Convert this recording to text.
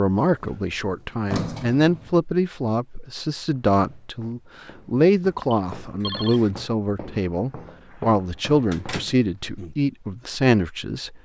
remarkably short time, and then Flippity-Flop assisted Dot to lay the cloth on the blue and silver table, while the children proceeded to eat of the sandwiches